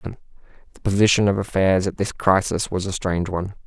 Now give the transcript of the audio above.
The position of affairs at this crisis was a strange one.